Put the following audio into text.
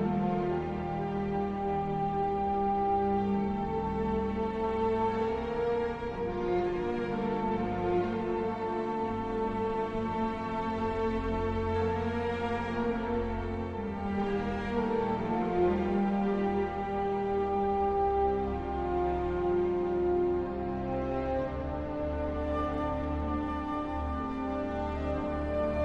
(no speech)